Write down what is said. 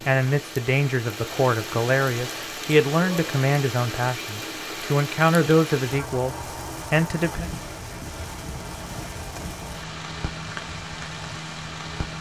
and amidst the dangers of the court of Galerius, he had learned to command his own passions, to encounter those of his equal, and to depend